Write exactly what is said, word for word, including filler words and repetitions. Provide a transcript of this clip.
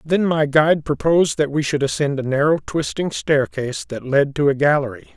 Then my guide proposed that we should ascend a narrow, twisting staircase that led to a gallery.